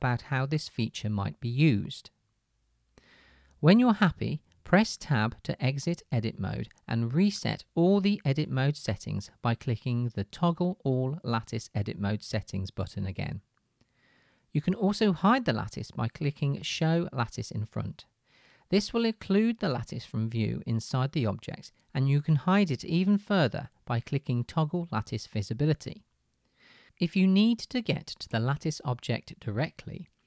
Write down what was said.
about how this feature might be used. When you're happy, press Tab to exit edit mode and reset all the edit mode settings by clicking the Toggle All Lattice Edit Mode Settings button again. You can also hide the lattice by clicking Show Lattice in front. This will occlude the lattice from view inside the object, and you can hide it even further by clicking Toggle Lattice Visibility. If you need to get to the lattice object directly,